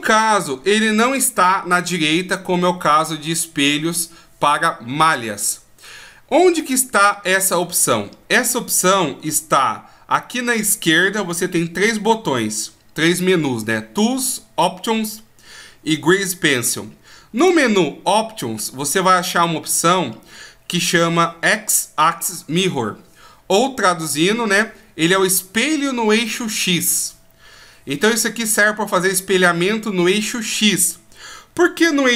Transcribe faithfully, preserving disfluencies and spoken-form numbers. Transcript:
Caso ele não está na direita, como é o caso de espelhos para malhas. Onde que está essa opção? Essa opção está aqui na esquerda. Você tem três botões, três menus, né? Tools, Options e Grease Pencil. No menu Options, você vai achar uma opção que chama X-Axis Mirror. Ou traduzindo, né? Ele é o espelho no eixo X. Então isso aqui serve para fazer espelhamento no eixo X. Por que no